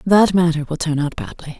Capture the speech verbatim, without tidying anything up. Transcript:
That matter will turn out badly.